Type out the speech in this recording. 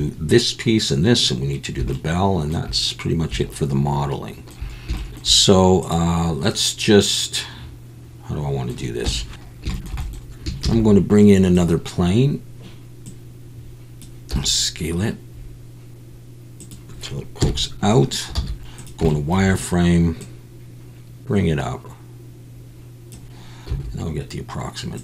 this piece and this, and we need to do the bell, and that's pretty much it for the modeling. So let's just, how do I want to do this? I'm going to bring in another plane, scale it until it pokes out, go into wireframe, bring it up, and I'll get the approximate